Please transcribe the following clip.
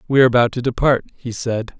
"We are about to depart," he said.